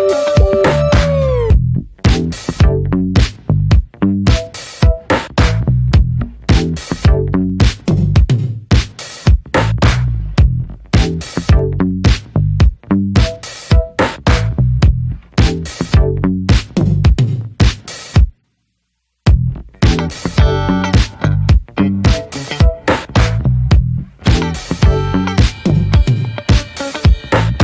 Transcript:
(no speech)